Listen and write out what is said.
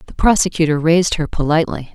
The prosecutor raised her politely.